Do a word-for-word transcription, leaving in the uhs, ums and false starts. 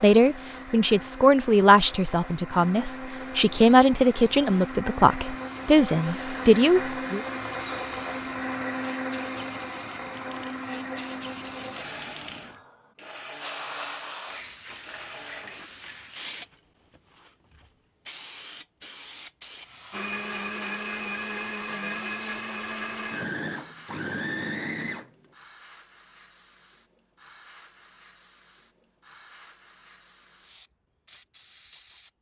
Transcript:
Later, when she had scornfully lashed herself into calmness, she came out into the kitchen and looked at the clock. "Susan, did you?"